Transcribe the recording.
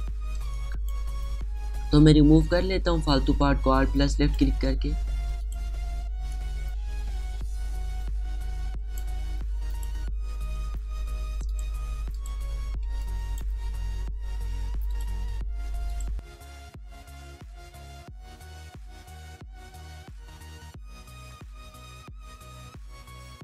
तो मैं रिमूव कर लेता हूँ फालतू पार्ट को Alt+ लेफ्ट क्लिक करके।